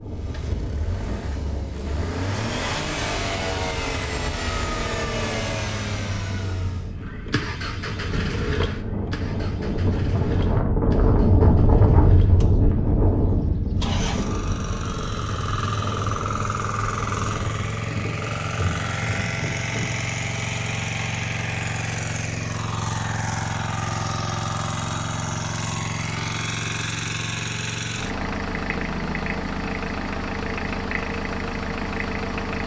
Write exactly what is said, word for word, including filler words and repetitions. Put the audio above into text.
(no speech)